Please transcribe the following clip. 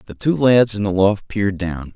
The two lads in the loft peered down.